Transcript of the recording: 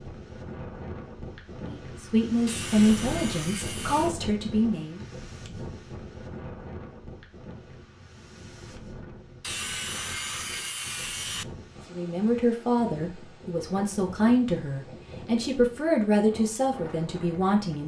Sweetness and intelligence caused her to be named She remembered her father, who was once so kind to her, and she preferred rather to suffer than to be wanting in